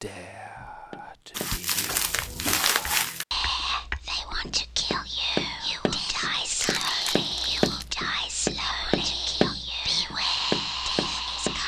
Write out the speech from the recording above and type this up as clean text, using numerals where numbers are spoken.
dare to be you. They want to kill you. You will die slowly. You will die slowly. Beware. Death is